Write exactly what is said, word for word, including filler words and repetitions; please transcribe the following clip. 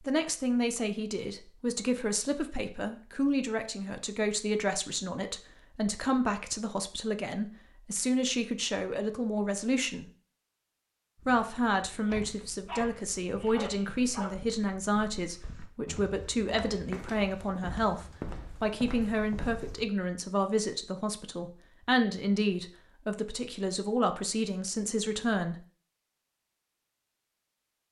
The next thing they say he did was to give her a slip of paper, coolly directing her to go to the address written on it, and to come back to the hospital again as soon as she could show a little more resolution. Ralph had, from motives of delicacy, avoided increasing the hidden anxieties which were but too evidently preying upon her health, by keeping her in perfect ignorance of our visit to the hospital, and, indeed, of the particulars of all our proceedings since his return.